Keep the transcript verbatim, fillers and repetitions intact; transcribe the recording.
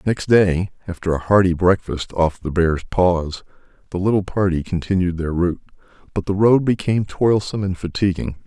Next day, after a hearty breakfast off the bear's paws, the little party continued their route, but the road became toilsome and fatiguing,